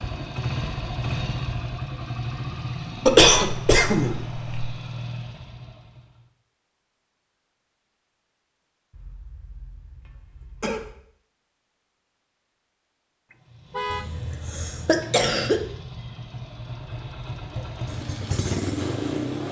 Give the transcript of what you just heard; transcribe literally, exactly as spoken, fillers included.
(no speech)